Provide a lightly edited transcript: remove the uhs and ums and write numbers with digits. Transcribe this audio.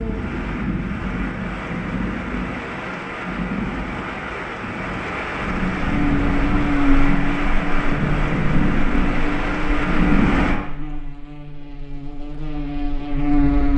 (no speech)